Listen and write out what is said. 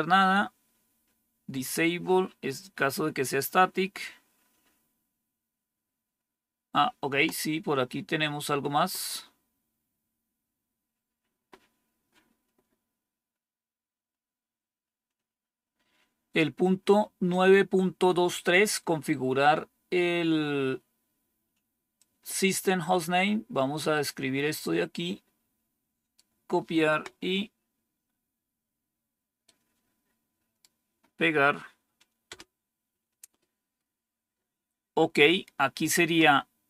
nada. Disable es caso de que sea static. Ok, sí, por aquí tenemos algo más. El punto 9.23, configurar el system hostname. Vamos a escribir esto de aquí, copiar y pegar. Ok, aquí sería